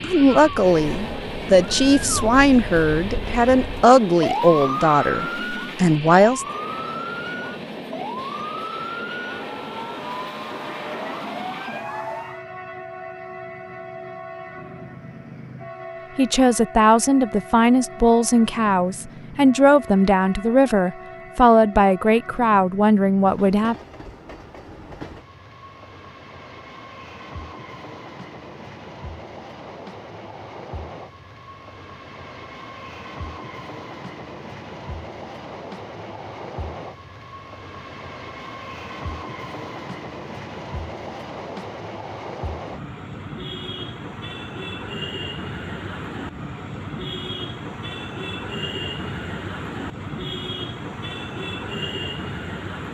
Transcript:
Luckily, the chief swineherd had an ugly old daughter, and whilst he chose 1,000 of the finest bulls and cows and drove them down to the river, followed by a great crowd wondering what would happen.